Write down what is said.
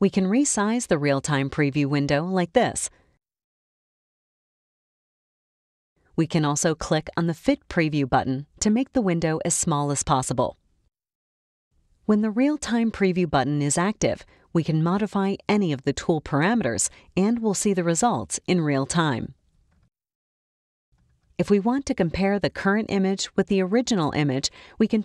We can resize the real-time preview window like this. We can also click on the Fit Preview button to make the window as small as possible. When the real-time preview button is active, we can modify any of the tool parameters and we'll see the results in real time. If we want to compare the current image with the original image, we can